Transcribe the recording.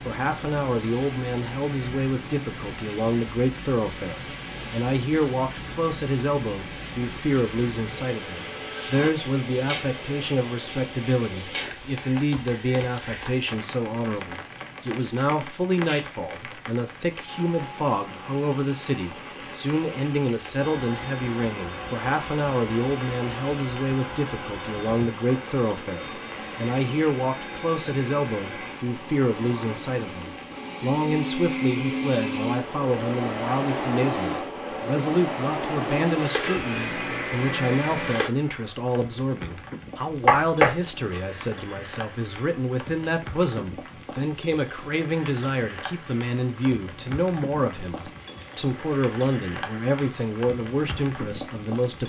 For half an hour the old man held his way with difficulty along the great thoroughfare, and I here walked close at his elbow through fear of losing sight of him. Theirs was the affectation of respectability, if indeed there be an affectation so honourable. It was now fully nightfall, and a thick humid fog hung over the city, soon ending in a settled and heavy rain. For half an hour the old man held his way with difficulty along the great thoroughfare, and I here walked close at his elbow through fear of losing sight of him. Long and swiftly he fled, while I followed him in the wildest amazement, resolute not to abandon a scrutiny in which I now felt an interest all absorbing. How wild a history, I said to myself, is written within that bosom! Then came a craving desire to keep the man in view, to know more of him. Some quarter of London, where everything wore the worst impress of the most